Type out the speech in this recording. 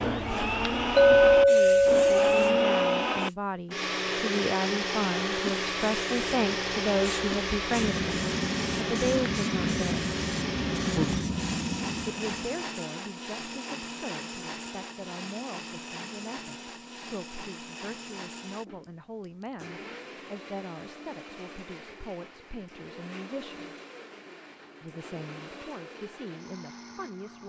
He, taking down in a body to the Abbey farm to express their thanks to those who had befriended him. But the bailiff was not there. It would therefore be just as absurd to expect that our moral systems and ethics will produce virtuous, noble, and holy men, as that our aesthetics will produce poets, painters, and musicians. It is the same with tours to sea in the funniest